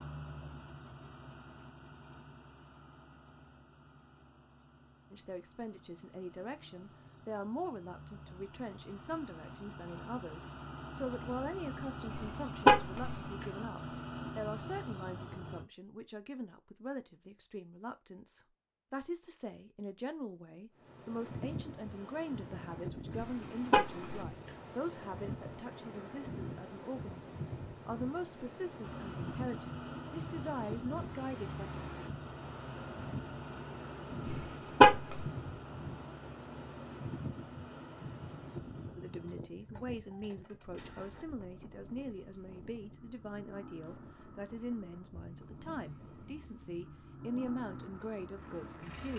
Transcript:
their expenditures in any direction, they are more reluctant to retrench in some directions than in others, so that while any accustomed consumption is reluctantly given up, there are certain lines of consumption which are given up with relatively extreme reluctance. That is to say, in a general way, the most ancient and ingrained of the habits which govern the individual's life, those habits that touch his existence as an organism, are the most persistent and imperative. This desire is not guided by the divinity. The ways and means of approach are assimilated as nearly as may be to the divine ideal that is in men's minds at the time. Decency in the amount and grade of goods consumed.